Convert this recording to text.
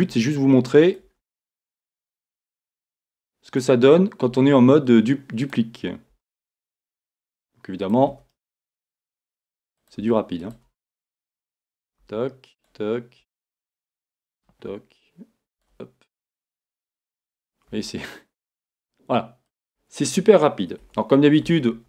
but, c'est juste vous montrer ce que ça donne quand on est en mode duplique. Donc évidemment, c'est du rapide. Hein. Toc, toc, toc, hop. Et c'est... Voilà. C'est super rapide. Alors comme d'habitude,